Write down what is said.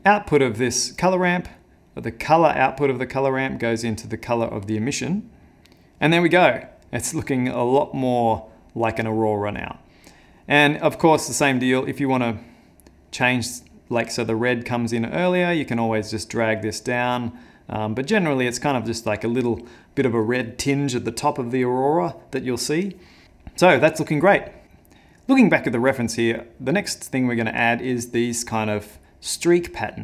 output of this color ramp, or the color output of the color ramp, goes into the color of the emission. And there we go. It's looking a lot more like an Aurora now. And of course, the same deal, if you want to change, like, so the red comes in earlier, you can always just drag this down. But generally, it's kind of just like a little bit of a red tinge at the top of the Aurora that you'll see. So that's looking great. Looking back at the reference here, the next thing we're going to add is these kind of streak patterns.